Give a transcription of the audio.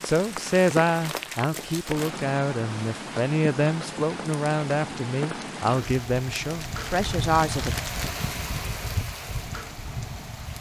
So says I'll keep a lookout, and if any of them's floating around after me, I'll give them a show. Precious hours of it.